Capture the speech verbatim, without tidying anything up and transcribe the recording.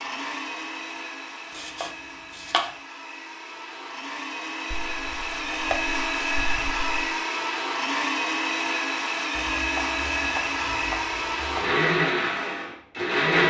(no speech)